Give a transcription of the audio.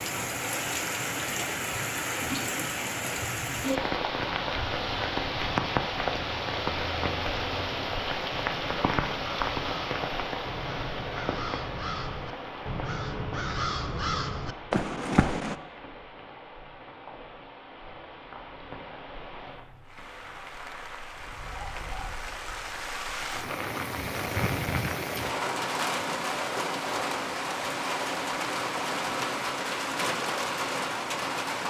(no speech)